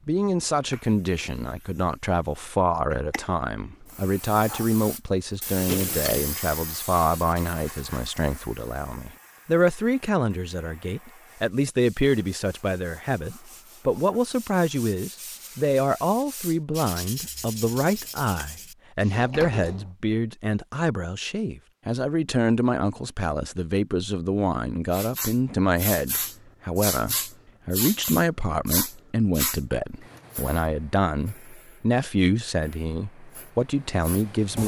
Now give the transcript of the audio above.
Being in such a condition I could not travel far at a time, I retired to remote places during the day and traveled as far by night as my strength would allow me. There are 3 calendars at our gate. At least they appear to be such by their habit. But what will surprise you is, they are all 3 blind of the right eye, and have their heads, beards, and eyebrows shaved. As I returned to my uncle's palace, the vapors of the wine got up into my head. However, I reached my apartment and went to bed. When I had done, "Nephew," said he, "what you tell me gives me